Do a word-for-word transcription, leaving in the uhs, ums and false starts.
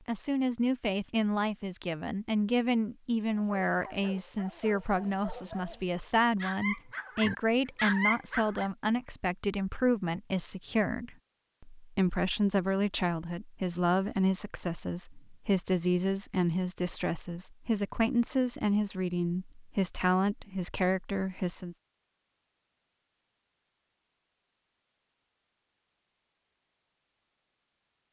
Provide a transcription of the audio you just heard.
As soon as new faith in life is given, and given even where a sincere prognosis must be a sad one, a great and not seldom unexpected improvement is secured. Impressions of early childhood, his love and his successes, his diseases and his distresses, his acquaintances and his reading, his talent, his character, his sincerity.